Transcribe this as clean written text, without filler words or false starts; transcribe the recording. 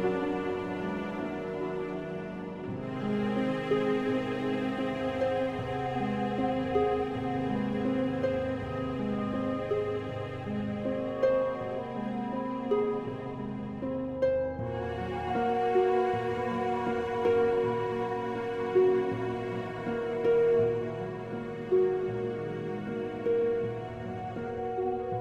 (no speech)